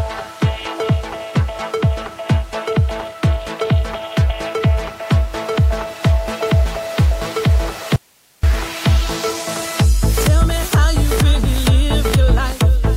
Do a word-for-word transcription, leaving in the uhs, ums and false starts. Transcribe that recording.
(no speech)